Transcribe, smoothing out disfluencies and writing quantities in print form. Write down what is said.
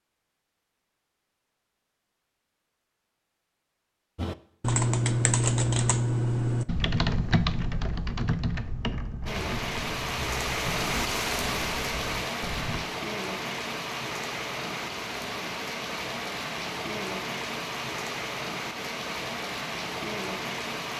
(no speech)